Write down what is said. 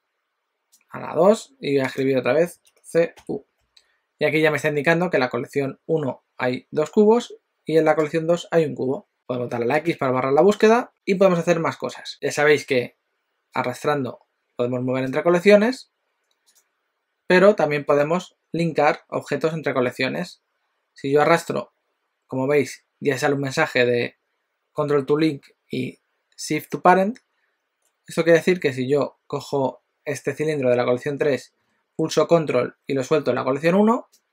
a la 2 y voy a escribir otra vez CU. Y aquí ya me está indicando que en la colección 1 hay 2 cubos y en la colección 2 hay un cubo. Podemos darle a la X para barrar la búsqueda y podemos hacer más cosas. Ya sabéis que arrastrando podemos mover entre colecciones, pero también podemos linkar objetos entre colecciones. Si yo arrastro, como veis, ya sale un mensaje de Control to Link y Shift to Parent. Esto quiere decir que si yo cojo este cilindro de la colección 3, pulso Control y lo suelto en la colección 1,